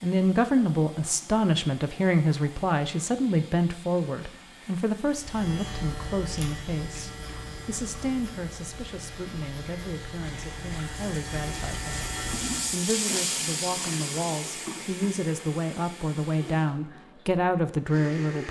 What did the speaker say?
In the ungovernable astonishment of hearing his reply, she suddenly bent forward, and for the first time looked him close in the face. He sustained her suspicious scrutiny with every appearance of feeling highly gratified by it. When visitors to the walk on the walls, who use it as the way up or the way down, get out of the dreary little